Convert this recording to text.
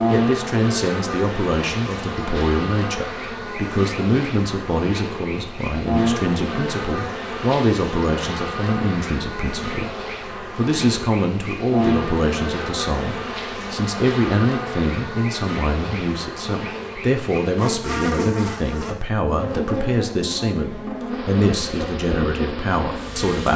Yet this transcends the operation of the corporeal nature, because the movements of bodies are caused by an extrinsic principle, while these operations are from an intrinsic principle. For this is common to all the operations of the soul, since every animate thing in some way moves itself. Therefore there must be in the living thing a power that prepares this semen, and this is the generative power, sort of